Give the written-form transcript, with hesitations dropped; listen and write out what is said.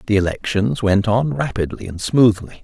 The elections went on rapidly and smoothly.